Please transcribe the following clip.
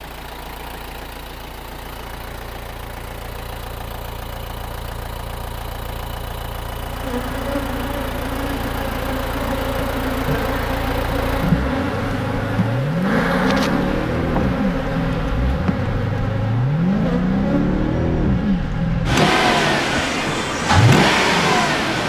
(no speech)